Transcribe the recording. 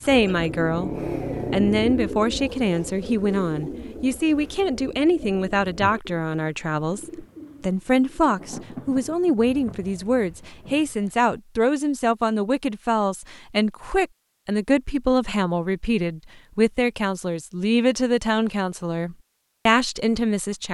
Say, my girl. And then, before she could answer, he went on. You see, we can't do anything without a doctor on our travels. Then Friend Fox, who was only waiting for these words, hastens out, throws himself on the wicked fowls, and quick! And the good people of Hamel repeated, with their counselors, leave it to the town councillor, dashed into Mrs.